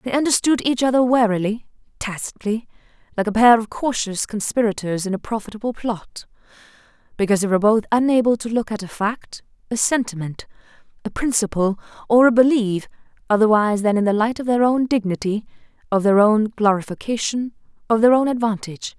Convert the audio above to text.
They understood each other warily, tacitly, like a pair of cautious conspirators in a profitable plot, because they were both unable to look at a fact, a sentiment, a principle, or a belief otherwise than in the light of their own dignity, of their own glorification, of their own advantage.